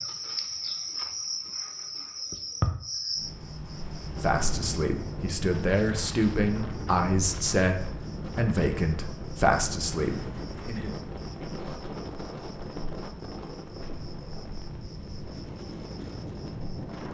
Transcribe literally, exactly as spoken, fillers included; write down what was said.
Fast asleep, he stood there, stooping, eyes set and vacant, fast asleep.